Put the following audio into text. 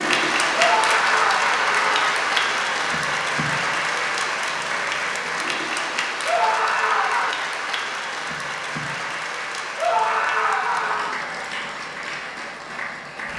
(no speech)